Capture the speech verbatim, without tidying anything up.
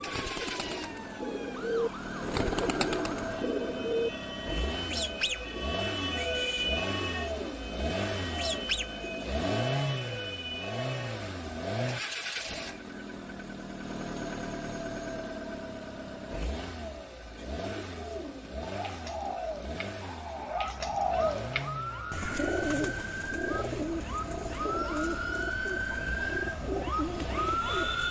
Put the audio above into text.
(no speech)